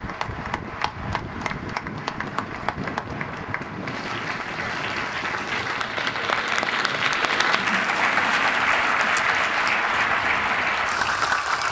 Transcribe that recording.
(no speech)